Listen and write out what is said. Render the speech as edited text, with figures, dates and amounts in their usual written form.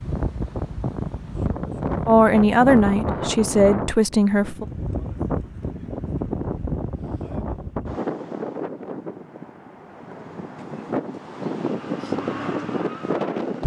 Or any other night, she said, twisting her foot.